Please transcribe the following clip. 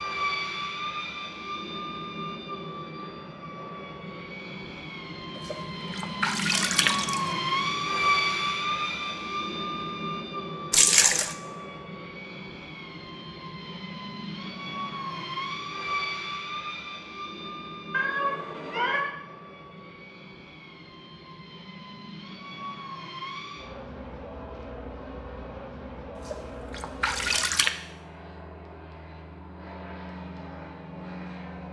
(no speech)